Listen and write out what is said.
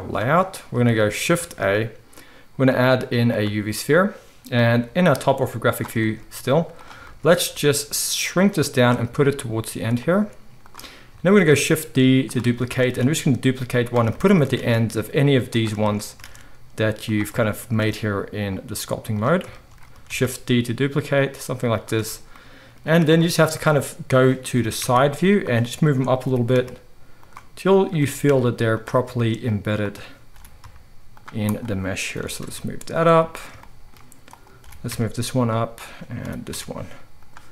layout, we're gonna go Shift A. We're gonna add in a UV sphere, and in our top orthographic view still, let's just shrink this down and put it towards the end here. Then we're gonna go Shift D to duplicate, and we're just gonna duplicate one and put them at the ends of any of these ones that you've kind of made here in the sculpting mode. Shift D to duplicate, something like this. And then you just have to kind of go to the side view and just move them up a little bit till you feel that they're properly embedded in the mesh here. So let's move that up. Let's move this one up and this one.